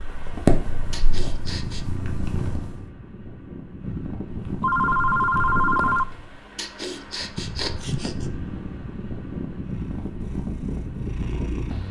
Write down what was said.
(no speech)